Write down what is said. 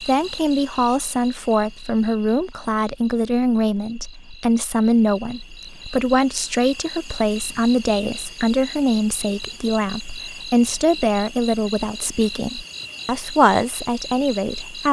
Then came the hall's sun forth from her room clad in glittering raiment, and summoned no one, but went straight to her place on the dais under her namesake the lamp, and stood there a little without speaking. Thus was, at any rate,